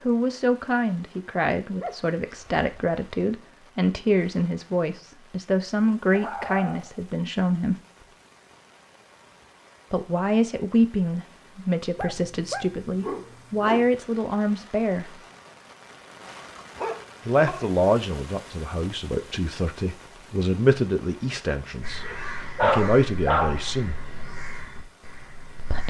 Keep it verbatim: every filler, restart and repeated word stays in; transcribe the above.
"Who was so kind?" he cried, with a sort of ecstatic gratitude, and tears in his voice, as though some great kindness had been shown him. "But why is it weeping?" Mitya persisted stupidly. "Why are its little arms bare?" He left the lodge and went up to the house about two thirty, was admitted at the east entrance, and came out again very soon. "But